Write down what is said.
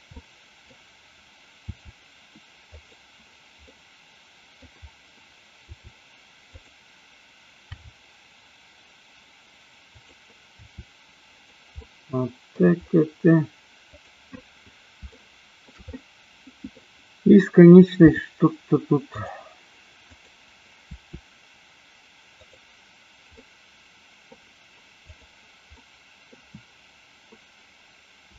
Опять это бесконечность что-то тут.